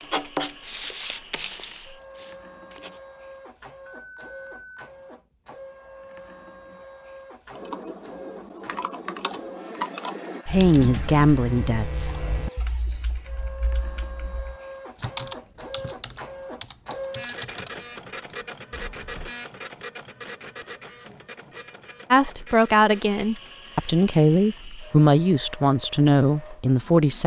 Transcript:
Paying his gambling debts. Broke out again. Captain Kaylee, whom I used once to know in the 42nd